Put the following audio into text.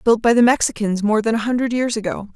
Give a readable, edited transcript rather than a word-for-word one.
built by the Mexicans more than 100 years ago.